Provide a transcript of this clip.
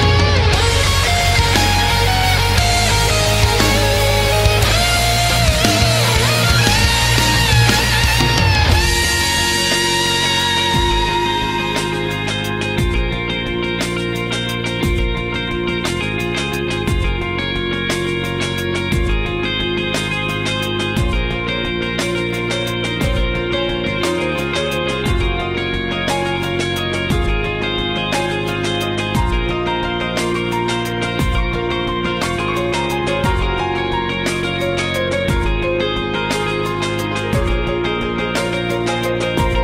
(no speech)